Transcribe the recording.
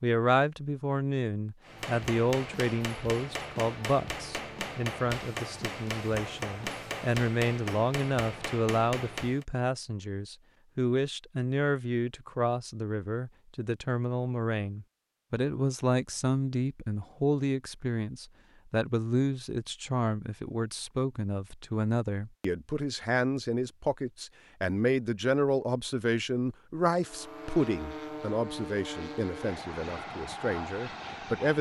We arrived before noon at the old trading post called Buck's in front of the Stickeen Glacier, and remained long enough to allow the few passengers who wished a nearer view to cross the river to the terminal moraine. But it was like some deep and holy experience that would lose its charm if it were spoken of to another. He had put his hands in his pockets and made the general observation, "Rife's pudding," an observation inoffensive enough to a stranger, but evidently